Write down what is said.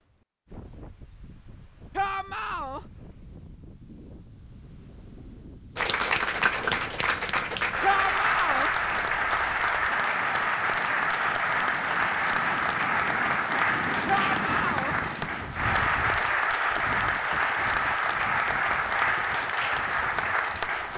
Come on! Come on! Come on!